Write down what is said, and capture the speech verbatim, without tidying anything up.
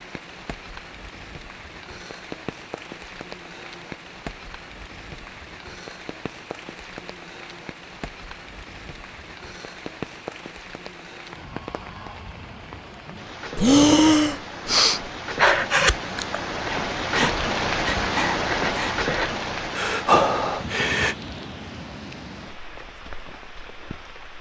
(no speech)